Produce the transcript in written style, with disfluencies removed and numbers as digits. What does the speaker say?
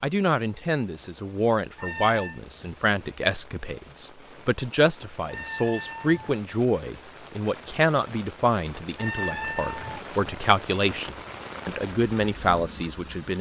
I do not intend this as a warrant for wildness and frantic escapades, but to justify the soul's frequent joy in what cannot be defined to the intellect part or to calculation, and a good many fallacies which have been